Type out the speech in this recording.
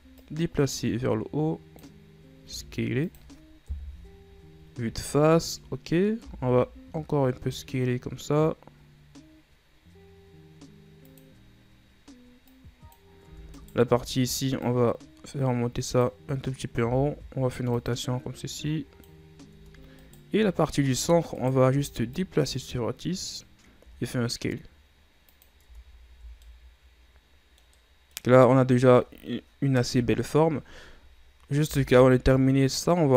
déplacer vers le haut, scaler, vue de face, ok, on va encore un peu scaler comme ça. La partie ici, on va faire monter ça un tout petit peu en haut, on va faire une rotation comme ceci. Et la partie du centre, on va juste déplacer sur vertice et faire un scale. Là, on a déjà une assez belle forme. Juste qu'avant de terminer ça, on va